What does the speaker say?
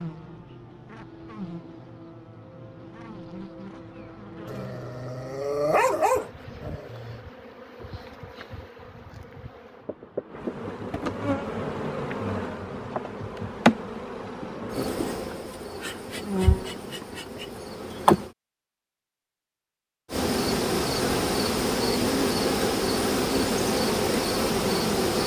(no speech)